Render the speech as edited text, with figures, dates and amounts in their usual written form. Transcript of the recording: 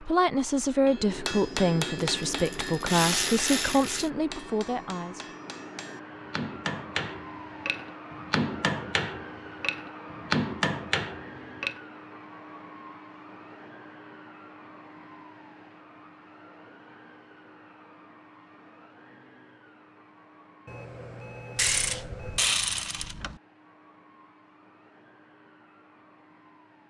Politeness is a very difficult thing for this respectable class who see constantly before their eyes.